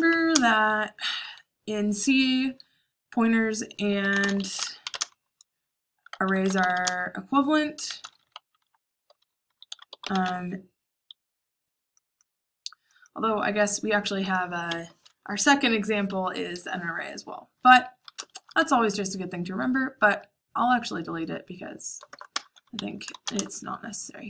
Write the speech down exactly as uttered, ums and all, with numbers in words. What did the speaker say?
remember that in C, pointers and arrays are equivalent. Um, although I guess we actually have a, our second example is an array as well. But that's always just a good thing to remember, but I'll actually delete it because I think it's not necessary.